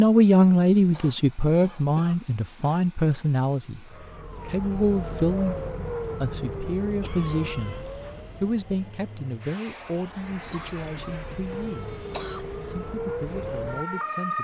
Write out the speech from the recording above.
Know a young lady with a superb mind and a fine personality, capable of filling a superior position, who has been kept in a very ordinary situation for years, simply because of her morbid sense of